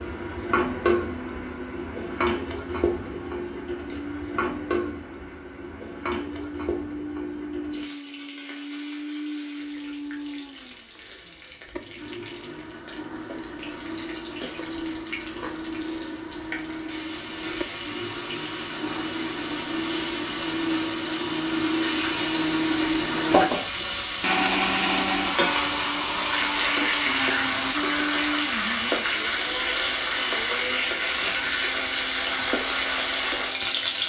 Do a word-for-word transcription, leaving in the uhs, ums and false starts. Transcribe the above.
(no speech)